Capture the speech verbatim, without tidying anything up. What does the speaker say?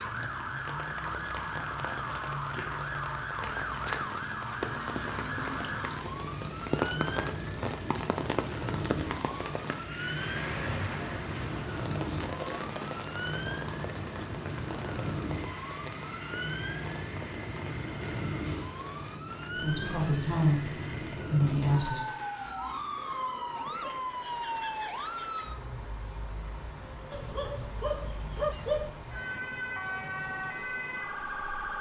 He took off his helmet, and then he asked us,